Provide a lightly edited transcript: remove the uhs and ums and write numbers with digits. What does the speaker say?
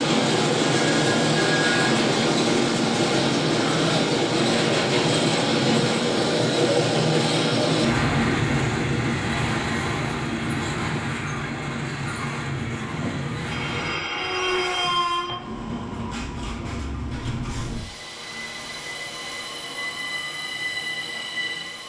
(no speech)